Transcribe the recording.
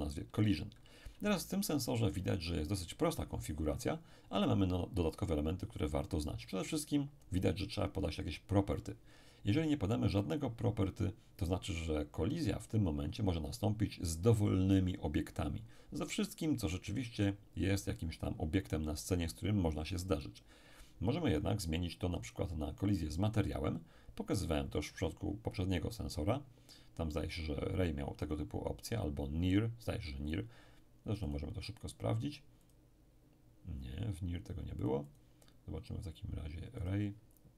nazwie collision. Teraz w tym sensorze widać, że jest dosyć prosta konfiguracja, ale mamy dodatkowe elementy, które warto znać. Przede wszystkim widać, że trzeba podać jakieś property. Jeżeli nie podamy żadnego property, to znaczy, że kolizja w tym momencie może nastąpić z dowolnymi obiektami. Ze wszystkim, co rzeczywiście jest jakimś tam obiektem na scenie, z którym można się zderzyć. Możemy jednak zmienić to na przykład na kolizję z materiałem. Pokazywałem to już w przypadku poprzedniego sensora. Tam zdaje się, że Ray miał tego typu opcję, albo NIR, zdaje się, że NIR. Zresztą możemy to szybko sprawdzić. Nie, w NIR tego nie było. Zobaczymy w takim razie Ray.